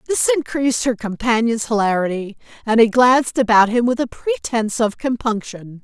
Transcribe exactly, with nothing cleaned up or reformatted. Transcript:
This increased her companion's hilarity, and he glanced about him with a pretense of compunction.